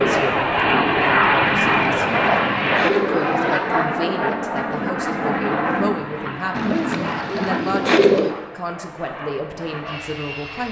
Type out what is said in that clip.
It is convenient that the houses will be overflowing with inhabitants, and that lodgers will consequently obtain considerable prices.